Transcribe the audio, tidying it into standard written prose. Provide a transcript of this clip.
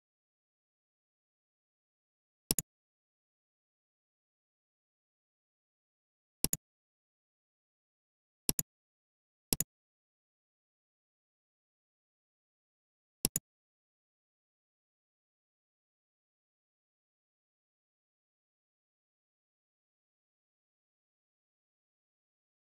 (no speech)